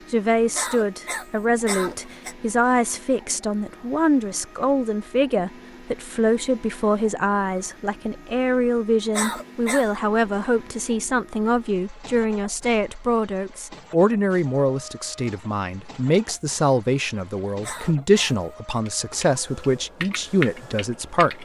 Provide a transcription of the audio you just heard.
Gervase stood, irresolute, his eyes fixed on that wondrous golden figure that floated before his eyes like an aerial vision. We will, however, hope to see something of you during your stay at Broadoaks. Ordinary moralistic state of mind makes the salvation of the world conditional upon the success with which each unit does its part.